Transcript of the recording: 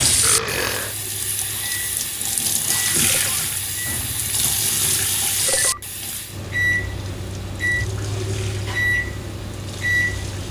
(no speech)